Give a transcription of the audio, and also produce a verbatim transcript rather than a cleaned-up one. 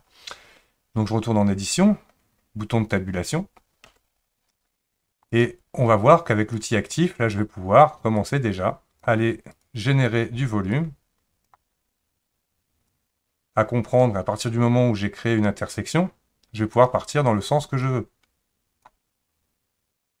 Donc je retourne en édition, bouton de tabulation. Et on va voir qu'avec l'outil actif, là je vais pouvoir commencer déjà à aller générer du volume, à comprendre à partir du moment où j'ai créé une intersection, je vais pouvoir partir dans le sens que je veux.